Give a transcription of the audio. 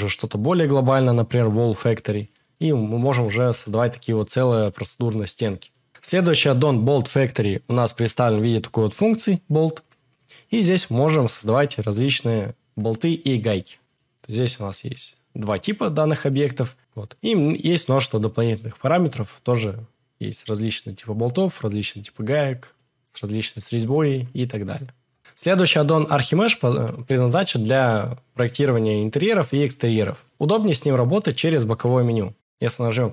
что-то более глобальное, например, Wall Factory. И мы можем уже создавать такие вот целые процедурные стенки. Следующий аддон Bolt Factory у нас представлен в виде такой вот функции Bolt. И здесь можем создавать различные болты и гайки. Здесь у нас есть два типа данных объектов. Вот. И есть множество дополнительных параметров. Тоже есть различные типы болтов, различные типы гаек, различные с резьбой и так далее. Следующий аддон Archimesh предназначен для проектирования интерьеров и экстерьеров. Удобнее с ним работать через боковое меню. Если нажмем